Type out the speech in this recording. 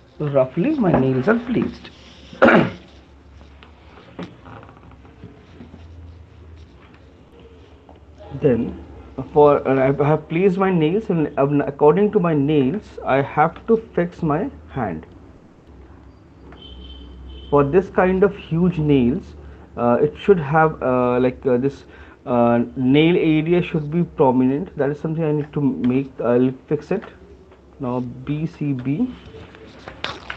roughly my nails are placed. Then I have placed my nails, and according to my nails I have to fix my hand. For this kind of huge nails, it should have this nail area should be prominent. That is something I need to make. I'll fix it now. BCB